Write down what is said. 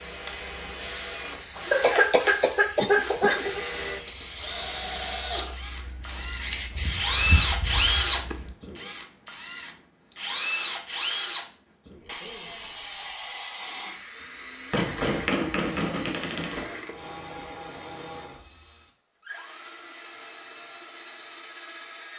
(no speech)